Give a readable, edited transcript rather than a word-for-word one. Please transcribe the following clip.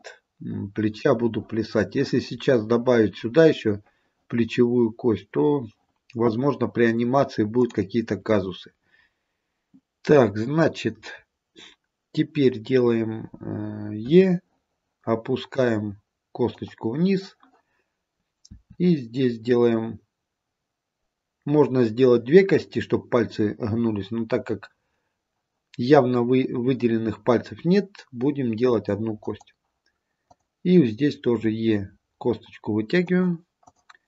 плеча буду плясать. Если сейчас добавить сюда еще плечевую кость, то, возможно, при анимации будут какие-то казусы. Так, значит, теперь делаем Е, опускаем косточку вниз. И здесь делаем, можно сделать 2 кости, чтобы пальцы гнулись, но так как явно выделенных пальцев нет, будем делать 1 кость. И здесь тоже Е, косточку вытягиваем.